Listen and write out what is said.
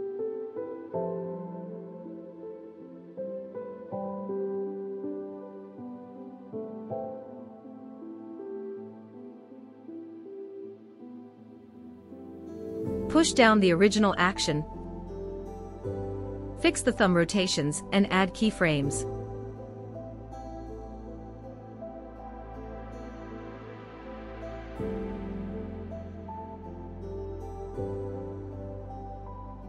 Push down the original action. Fix the thumb rotations and add keyframes.